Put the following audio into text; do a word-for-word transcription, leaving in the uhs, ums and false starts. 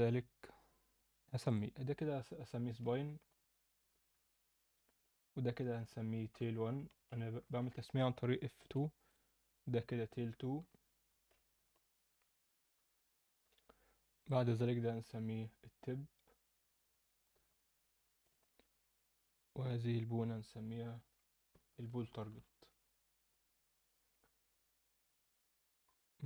ذلك هسميه ده كده اسميه سباين، وده كده هنسميه تيل واحد. انا بعمل تسمية عن طريق اف اتنين، ده كده تيل اتنين. بعد ذلك ده هنسميه التب، وهذه البونة هنسميها البول تارجت.